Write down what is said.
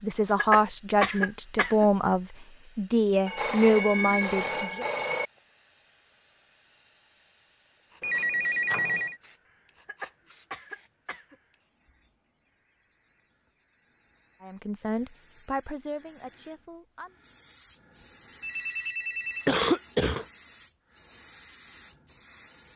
This is a harsh judgment to form of, dear, noble-minded... I am concerned by preserving a cheerful...